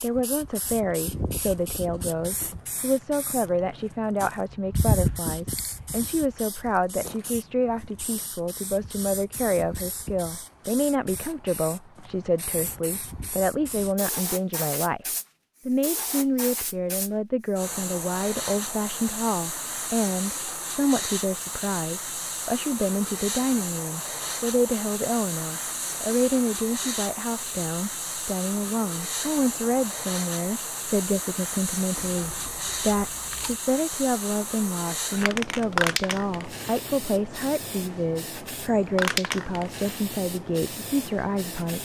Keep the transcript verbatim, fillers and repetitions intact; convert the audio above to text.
There was once a fairy, so the tale goes, who was so clever that she found out how to make butterflies, and she was so proud that she flew straight off to tea school to boast to Mother Carey of her skill. "They may not be comfortable," she said tersely, "but at least they will not endanger my life." The maid soon reappeared and led the girls down the wide, old-fashioned hall, and, somewhat to their surprise, ushered them into the dining room, where they beheld Elinor, arrayed in a dainty white house gown, standing alone. "I once read somewhere," said Jessica sentimentally, "that 'tis better to have loved and lost than never to have lived at all." "Frightful place Heartsease is," cried Grace as she paused just inside the gate to feast her eyes upon its